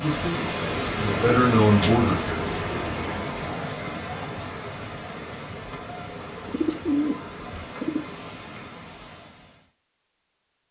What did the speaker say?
The better-known border carrier.